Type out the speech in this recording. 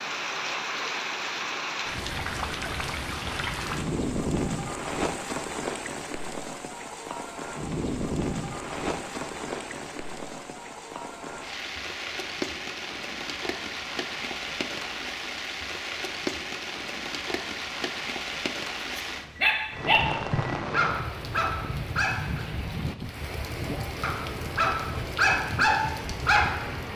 (no speech)